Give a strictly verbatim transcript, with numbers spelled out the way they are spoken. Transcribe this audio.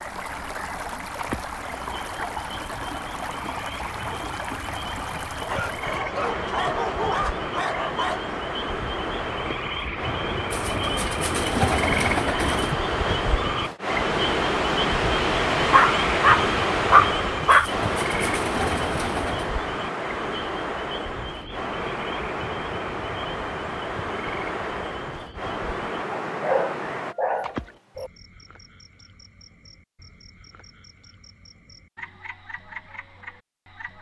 (no speech)